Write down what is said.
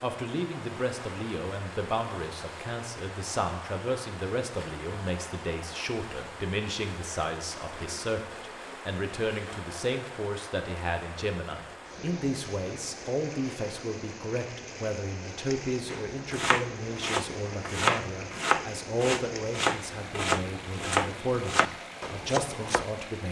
After leaving the breast of Leo and the boundaries of Cancer, the Sun traversing the rest of Leo makes the days shorter, diminishing the size of his circuit, and returning to the same force that he had in Gemini. In these ways, all defects will be corrected, whether in utopias or interpolations or Lacunaria, as all the arrangements have been made with uniformity. Adjustments are to be made